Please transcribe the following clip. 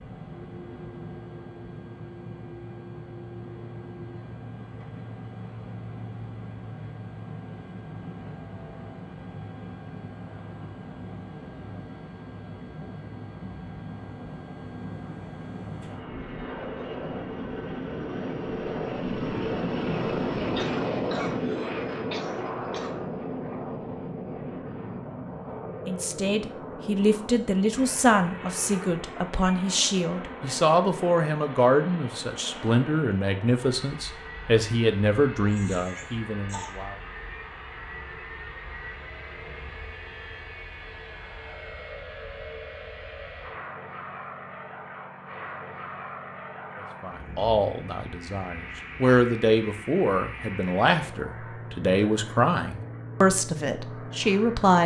Instead, he lifted the little son of Sigurd upon his shield. He saw before him a garden of such splendor and magnificence as he had never dreamed of, even in his wild. All thy desires. Where the day before had been laughter, today was crying. Worst of it, she replied.